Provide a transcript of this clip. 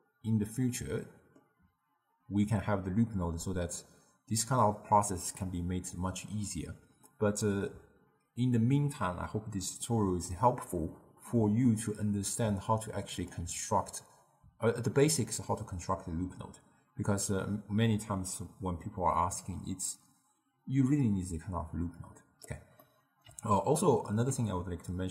in the future, we can have the loop node so that this kind of process can be made much easier. But in the meantime, I hope this tutorial is helpful for you to understand how to actually construct the basics of how to construct a loop node. Because many times when people are asking, you really need a kind of loop node. Okay. Also, another thing I would like to mention